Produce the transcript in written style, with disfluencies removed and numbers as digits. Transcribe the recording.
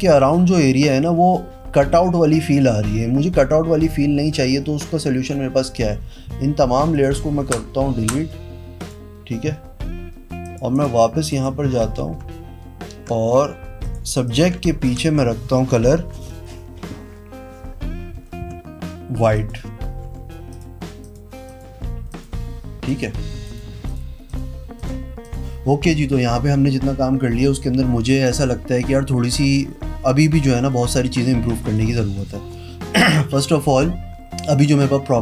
के अराउंड जो एरिया है ना वो कटआउट वाली फील आ रही है, मुझे कटआउट वाली फील नहीं चाहिए। तो उसका सोल्यूशन मेरे पास क्या है, इन तमाम लेयर्स को मैं करता हूँ डिलीट, ठीक है, और मैं वापस यहाँ पर जाता हूँ और सब्जेक्ट के पीछे मैं रखता हूँ कलर वाइट, ठीक है। ओके जी, तो यहाँ पे हमने जितना काम कर लिया उसके अंदर मुझे ऐसा लगता है कि यार थोड़ी सी अभी भी जो है ना बहुत सारी चीज़ें इंप्रूव करने की ज़रूरत है। फर्स्ट ऑफ ऑल अभी जो मेरे पास